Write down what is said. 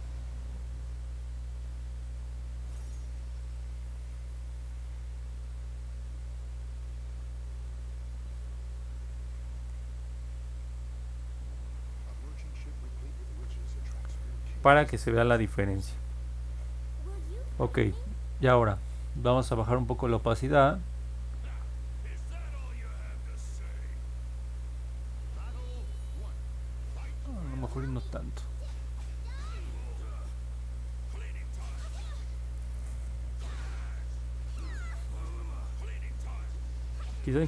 Para que se vea la diferencia. Ok, y ahora vamos a bajar un poco la opacidad. A lo mejor y no tanto. Quizá